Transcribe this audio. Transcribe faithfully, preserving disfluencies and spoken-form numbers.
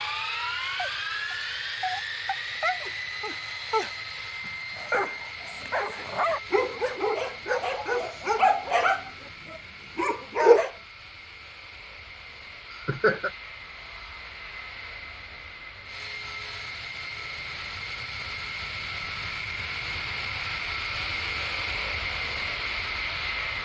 (no speech)